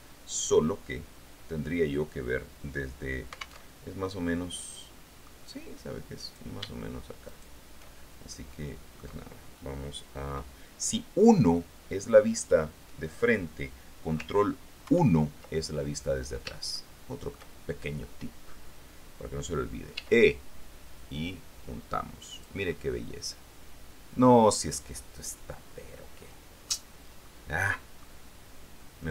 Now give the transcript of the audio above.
solo que tendría yo que ver desde, es más o menos, sí, sabe que es más o menos acá. Así que, pues nada, vamos a, si 1 es la vista de frente, control 1 es la vista desde atrás. Otro pequeño tip, para que no se lo olvide. Y juntamos. Mire qué belleza. No, si es que esto está, pero que...